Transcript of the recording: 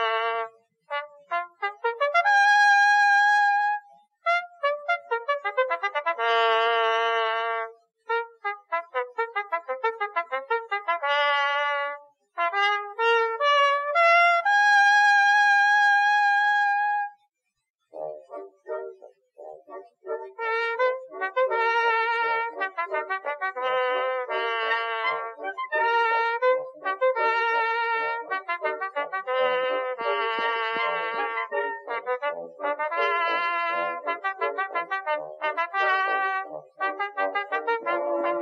(no speech)